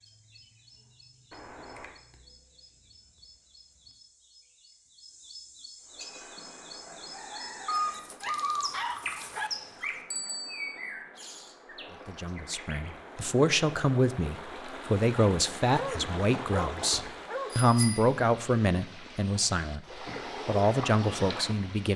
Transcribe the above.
The jungle spring. The 4 shall come with me, for they grow as fat as white grubs. Hum broke out for a minute and was silent, but all the jungle folk seemed to be giving